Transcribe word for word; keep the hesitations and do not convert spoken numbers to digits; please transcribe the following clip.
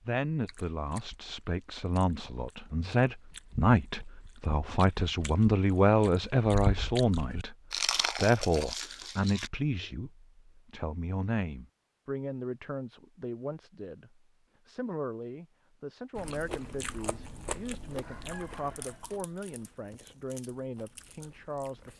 Then at the last spake Sir Launcelot, and said, Knight, thou fightest wonderly well as ever I saw knight. Therefore, an it please you, tell me your name. Bring in the returns they once did. Similarly, the Central American fisheries used to make an annual profit of four million francs during the reign of King Charles the